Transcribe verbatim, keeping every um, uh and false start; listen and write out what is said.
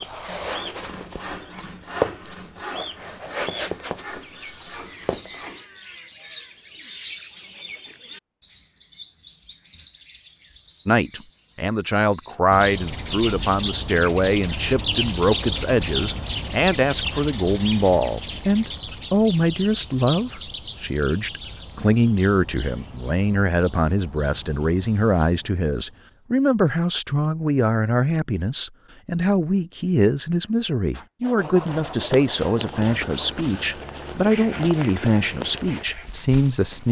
Night, and the child cried and threw it upon the stairway and chipped and broke its edges and asked for the golden ball. "And, oh, my dearest love," she urged, clinging nearer to him, laying her head upon his breast and raising her eyes to his, "remember how strong we are in our happiness, and how weak he is in his misery. You are good enough to say so as a fashion of speech, but I don't mean any fashion of speech. It seems a sneer